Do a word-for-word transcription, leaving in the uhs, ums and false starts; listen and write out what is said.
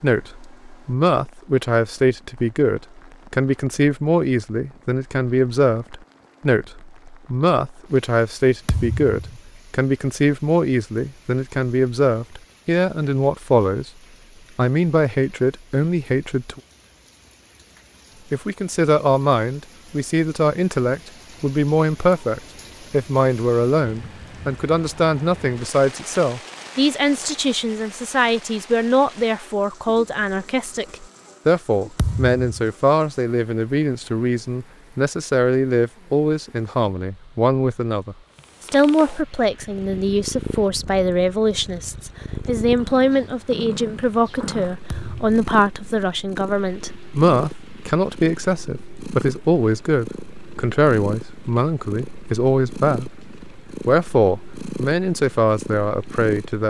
Note: mirth, which I have stated to be good, can be conceived more easily than it can be observed. Note: mirth, which I have stated to be good, can be conceived more easily than it can be observed. Here and in what follows, I mean by hatred only hatred to. If we consider our mind, we see that our intellect would be more imperfect if mind were alone, and could understand nothing besides itself. These institutions and societies were not therefore called anarchistic. Therefore, men, in so far as they live in obedience to reason, necessarily live always in harmony, one with another. Still more perplexing than the use of force by the revolutionists is the employment of the agent provocateur on the part of the Russian government. Mirth cannot be excessive, but is always good. Contrariwise, melancholy is always bad. Wherefore, men, in so far as they are a prey to their